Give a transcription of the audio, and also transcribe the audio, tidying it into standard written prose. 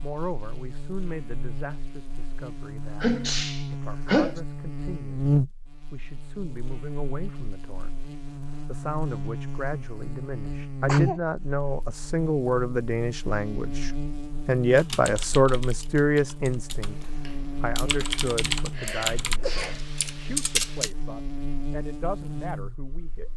Moreover, we soon made the disastrous discovery that, if our progress continues, we should soon be moving away from the torrent, the sound of which gradually diminished. I did not know a single word of the Danish language, and yet, by a sort of mysterious instinct, I understood what the guide had said. Shoot the place, son, and it doesn't matter who we hit.